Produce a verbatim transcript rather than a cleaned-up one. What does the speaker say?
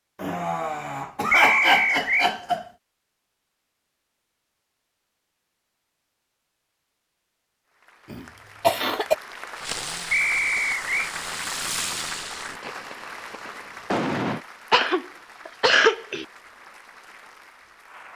(no speech)